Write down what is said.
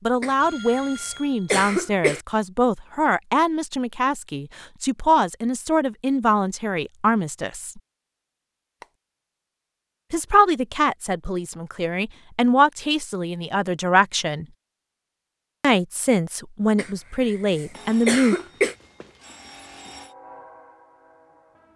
but a loud wailing scream downstairs caused both her and Mr. McCaskey to pause in a sort of involuntary armistice. "'Tis probably the cat," said Policeman Cleary, and walked hastily in the other direction. Night since, when it was pretty late, and the moon